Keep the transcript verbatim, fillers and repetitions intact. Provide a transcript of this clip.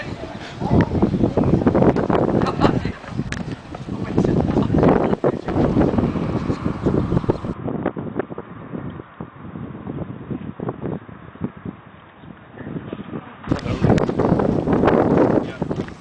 (no speech)